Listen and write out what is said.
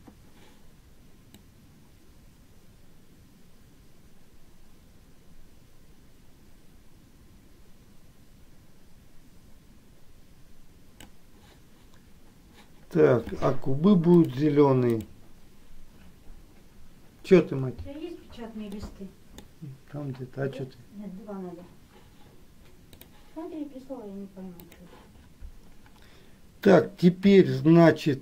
Так, а кубы будут зеленые. Че ты, мать? У тебя есть печатные листы? Там где-то, а что ты? Нет, 2 надо. Смотри, прислала, я не пойму. Так, теперь, значит,